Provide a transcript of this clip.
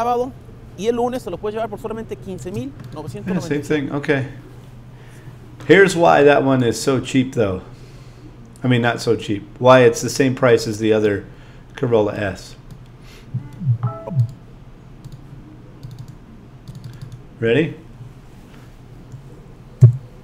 sábado y el lunes se los puedes llevar por solamente $15,990. Same thing. Okay. Here's why that one is so cheap, though. I mean, not so cheap. Why it's the same price as the other Corolla S. Ready?